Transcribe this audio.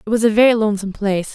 It was a very lonesome place.